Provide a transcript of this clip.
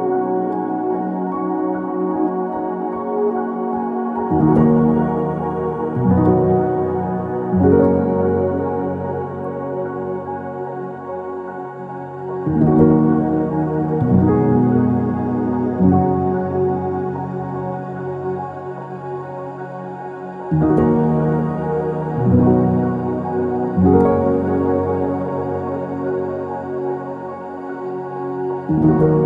(no speech)